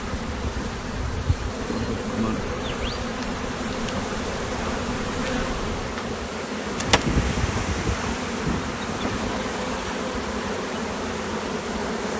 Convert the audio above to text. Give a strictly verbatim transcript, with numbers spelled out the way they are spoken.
Come on.